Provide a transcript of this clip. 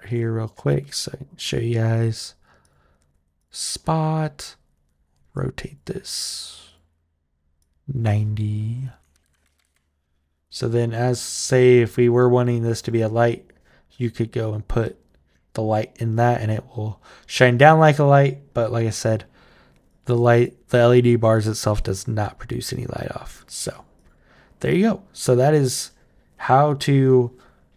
here real quick so I can show you guys. Spot, rotate this 90. So then as say if we were wanting this to be a light, you could go and put the light in that and it will shine down like a light. But like I said, the LED bars itself does not produce any light off. So there you go. So that is how to